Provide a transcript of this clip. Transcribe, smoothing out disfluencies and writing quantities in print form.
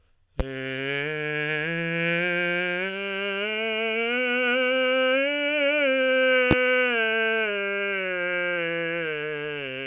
(no speech)